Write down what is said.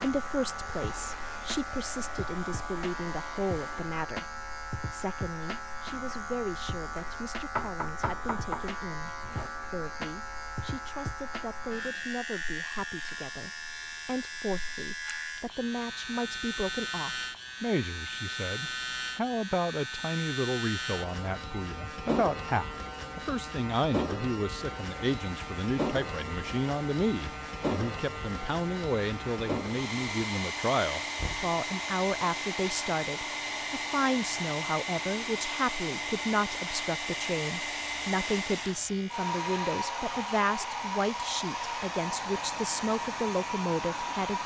In the first place, she persisted in disbelieving the whole of the matter. Secondly, she was very sure that Mr. Collins had been taken in. Thirdly, she trusted that they would never be happy together. And fourthly, that the match might be broken off. Major, she said, how about a tiny little refill on that bouillon? About half. The first thing I knew, he was sicking the agents for the new typewriting machine onto me, and he kept them pounding away until they had made me give them a trial. About an hour after they started. A fine snow, however, which happily could not obstruct the train. Nothing could be seen from the windows but a vast white sheet against which the smoke of the locomotive had a